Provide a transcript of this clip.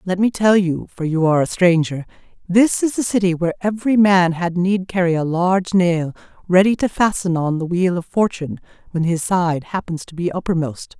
Let me tell you, for you are a stranger, this is the city where every man had need carry a large nail, ready to fasten on the wheel of fortune when his side happens to be uppermost.